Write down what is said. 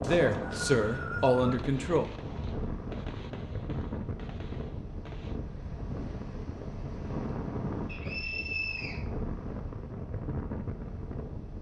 There, sir. All under control.